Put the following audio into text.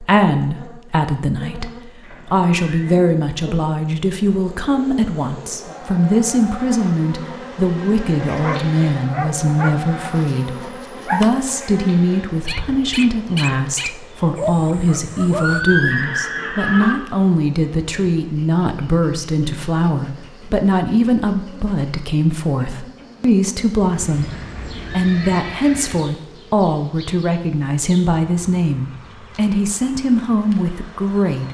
"And," added the knight, "I shall be very much obliged if you will come at once. From this imprisonment the wicked old man was never freed. Thus did he meet with punishment at last for all his evil doings." But not only did the tree not burst into flower, but not even a bud came forth. Trees to blossom, and that henceforth all were to recognize him by this name. And he sent him home with great